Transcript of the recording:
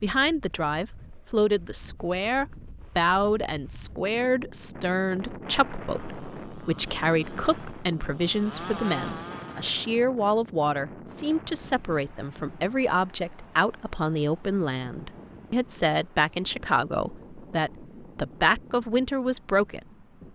Behind the drive floated the square, bowed and squared-sterned chuck-boat, which carried cook and provisions for the men. A sheer wall of water seemed to separate them from every object out upon the open land. I had said back in Chicago that the back of winter was broken,